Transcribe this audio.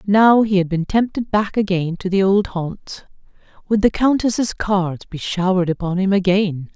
Now he had been tempted back again to the old haunts. Would the Countess's cards be showered upon him again?